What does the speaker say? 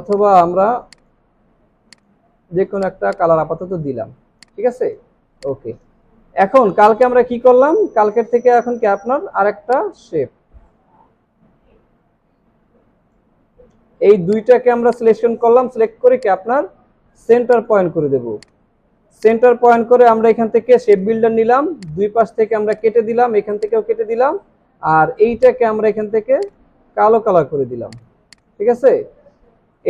অথবা আমরা যে কোনো একটা কালার আপাতত দিলাম, ঠিক আছে। ওকে, এখন কালকে আমরা কি করলাম, কালকের থেকে এখন কি আপনার আরেকটা শেপ, এই দুইটাকে আমরা সিলেকশন করলাম, সিলেক্ট করে কি আপনার সেন্টার পয়েন্ট করে দেব। সেন্টার পয়েন্ট করে আমরা এখান থেকে শেপ বিল্ডার নিলাম, দুই পাশ থেকে আমরা কেটে দিলাম, এখান থেকেও কেটে দিলাম, আর এইটাকে আমরা এখান থেকে কালো কালার করে দিলাম, ঠিক আছে।